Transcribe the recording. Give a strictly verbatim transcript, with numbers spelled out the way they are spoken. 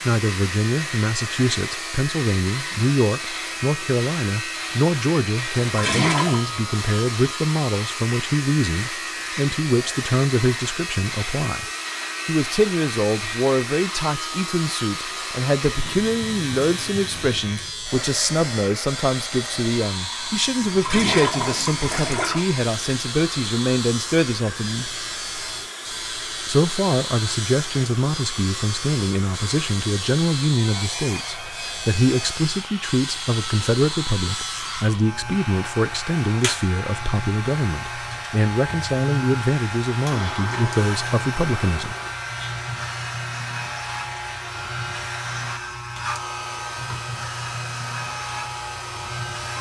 Neither Virginia, Massachusetts, Pennsylvania, New York, North Carolina, nor Georgia can by any means be compared with the models from which he reasoned, and to which the terms of his description apply. He was ten years old, wore a very tight Eton suit, and had the peculiarly loathsome expression which a snub-nose sometimes gives to the young. He shouldn't have appreciated this simple cup of tea had our sensibilities remained unstirred this afternoon. So far are the suggestions of Montesquieu from standing in opposition to a general union of the states, that he explicitly treats of a confederate republic as the expedient for extending the sphere of popular government, and reconciling the advantages of monarchy with those of republicanism.